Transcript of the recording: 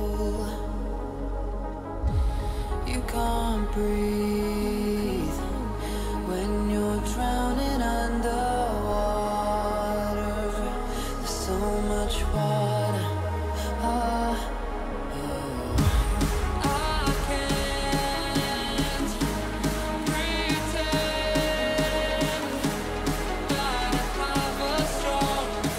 You can't breathe when you're drowning underwater. There's so much water.